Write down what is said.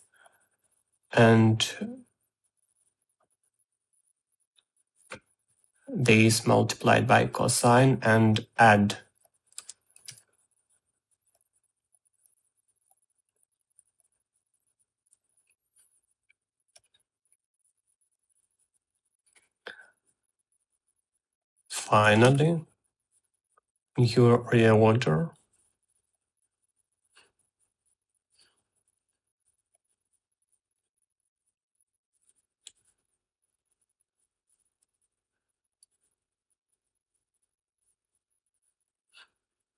and these multiplied by cosine and add. Finally, you reorder